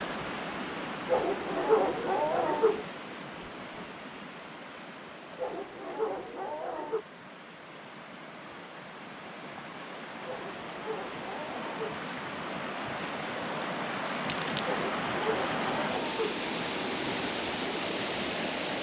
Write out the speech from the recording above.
(no speech)